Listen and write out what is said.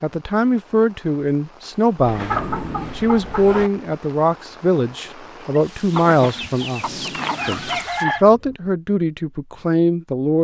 At the time referred to in Snowbound, she was boarding at the Rocks village, about 2 miles from us, and felt it her duty to proclaim the Lord